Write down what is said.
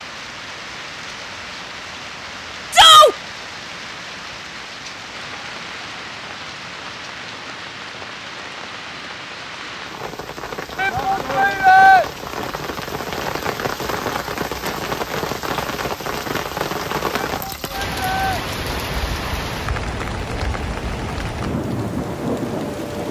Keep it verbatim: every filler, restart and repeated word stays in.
(no speech)